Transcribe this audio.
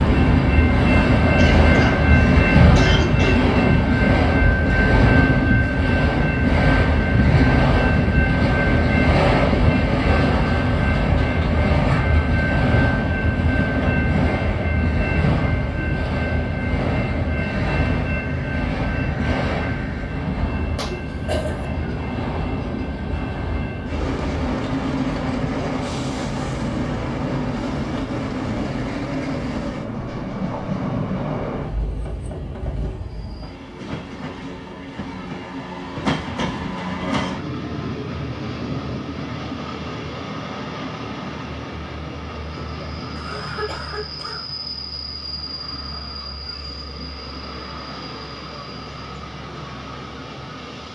(no speech)